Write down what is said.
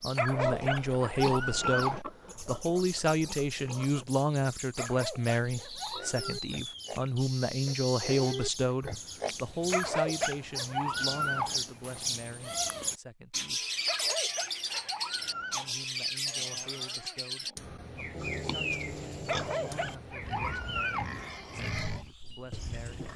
on whom the angel hail bestowed, the holy salutation used long after to blessed Mary, second Eve, on whom the angel hail bestowed, the holy salutation used long after to blessed Mary, second Eve, on whom the angel hail bestowed, the holy salutation used long after to blessed Mary,